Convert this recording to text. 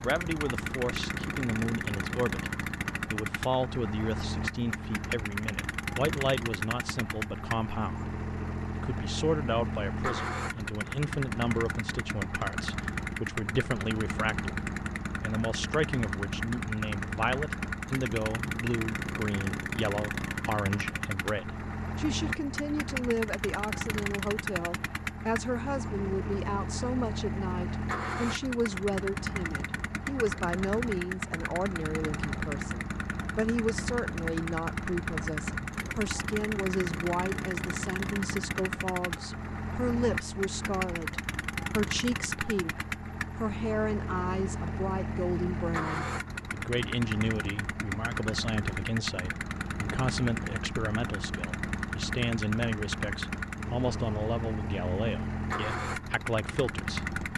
Gravity were the force keeping the moon in its orbit. It would fall toward the Earth 16 feet every minute. White light was not simple but compound. It could be sorted out by a prism into an infinite number of constituent parts, which were differently refracted, and the most striking of which Newton named violet, indigo, blue, green, yellow, orange, and red. She should continue to live at the Occidental Hotel, as her husband would be out so much at night, and she was rather timid. He was by no means an ordinary-looking person, but he was certainly not prepossessing. Her skin was as white as the San Francisco fogs. Her lips were scarlet, her cheeks pink, her hair and eyes a bright golden brown. With great ingenuity, remarkable scientific insight, and consummate experimental skill, she stands in many respects almost on a level with Galileo, yet act like filters.